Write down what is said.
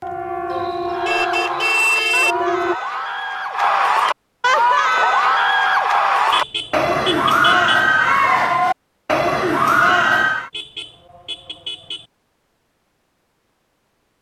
(no speech)